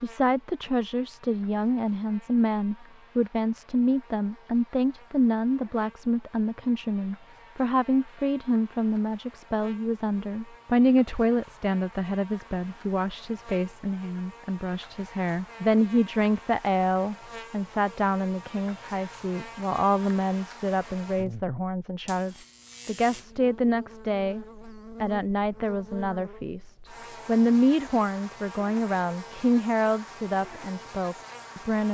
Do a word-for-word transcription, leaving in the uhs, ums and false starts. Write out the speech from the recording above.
Beside the treasure stood a young and handsome man, who advanced to meet them, and thanked the nun, the blacksmith, and the countryman for having freed him from the magic spell he was under. Finding a toilet stand at the head of his bed, he washed his face and hands and brushed his hair. Then he drank the ale and sat down in the king's high seat, while all the men stood up and raised their horns and shouted. The guests stayed the next day, and at night there was another feast. When the mead horns were going around, King Harald stood up and spoke. "Brenin